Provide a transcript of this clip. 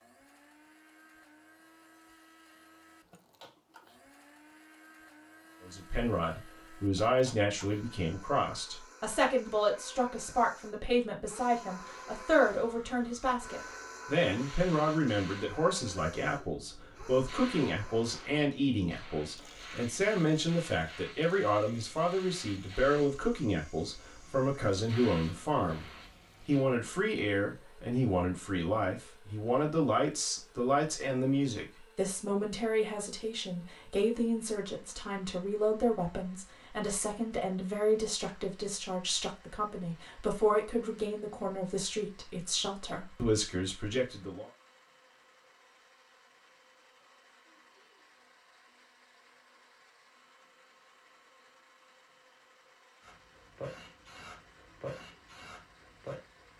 Penrod, whose eyes naturally became crossed. A second bullet struck a spark from the pavement beside him. A third overturned his basket. Then Penrod remembered that horses like apples, both cooking apples and eating apples, and Sam mentioned the fact that every autumn his father received a barrel of cooking apples from a cousin who owned a farm. He wanted free air, and he wanted free life. He wanted the lights and the music. This momentary hesitation gave the insurgents time to reload their weapons, and a second and very destructive discharge struck the company before it could regain the corner of the street, its shelter. Whiskers projected the law.